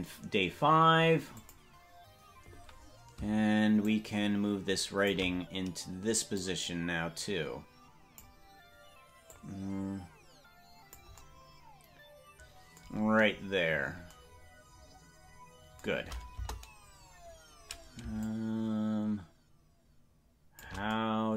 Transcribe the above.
day 5. And we can move this writing into this position now, too. Right there. Good. How